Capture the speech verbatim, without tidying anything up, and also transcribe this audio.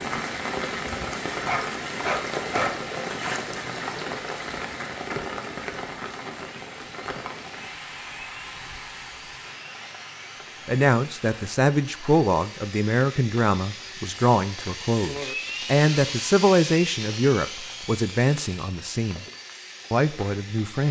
announced that the savage prologue of the American drama was drawing to a close, and that the civilization of Europe was advancing on the scene. Lifeblood of New France